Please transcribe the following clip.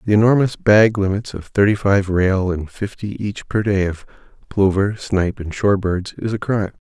The enormous bag limits of 35 rail and 50 each per day of plover, snipe, and shorebirds is a crime.